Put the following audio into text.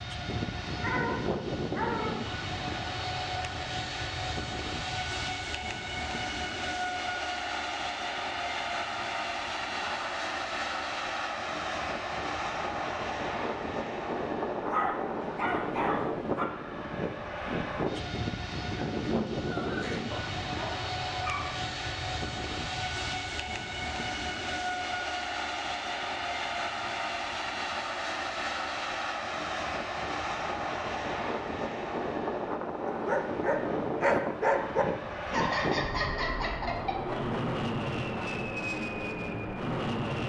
(no speech)